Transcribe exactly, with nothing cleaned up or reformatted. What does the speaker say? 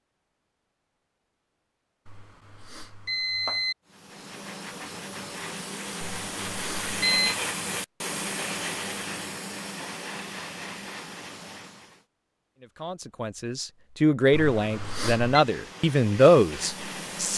Of consequences to a greater length than another, even those